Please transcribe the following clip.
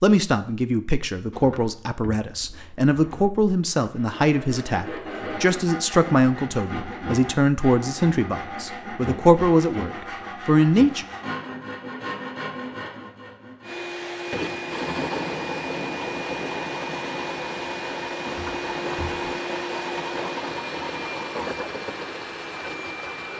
Let me stop and give you a picture of the corporal's apparatus, and of the corporal himself in the height of his attack, just as it struck my Uncle Toby as he turned towards the sentry box, where the corporal was at work. For in nature...